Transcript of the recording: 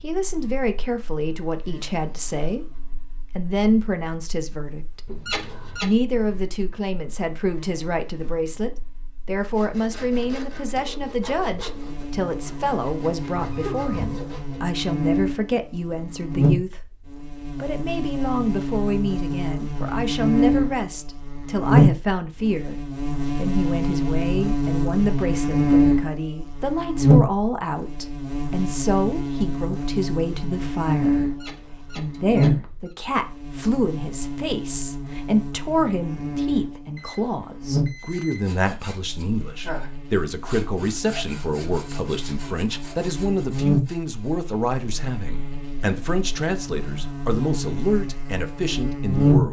He listened very carefully to what each had to say, and then pronounced his verdict. Neither of the two claimants had proved his right to the bracelet, therefore it must remain in the possession of the judge till its fellow was brought before him. "I shall never forget you," answered the youth, "but it may be long before we meet again, for I shall never rest till I have found Fear." Then he went his way and won the bracelet from the Cadi. The lights were all out, and so he groped his way to the fire, and there the cat flew in his face and tore him with teeth and claws. Greater than that published in English. There is a critical reception for a work published in French that is one of the few things worth a writer's having. And French translators are the most alert and efficient in the world.